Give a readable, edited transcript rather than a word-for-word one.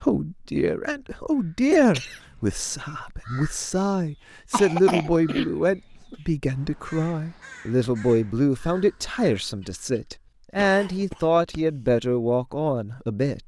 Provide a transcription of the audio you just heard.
"Oh dear, and oh dear," with sob and with sigh, said Little Boy Blue, and began to cry. Little Boy Blue found it tiresome to sit, and he thought he had better walk on a bit.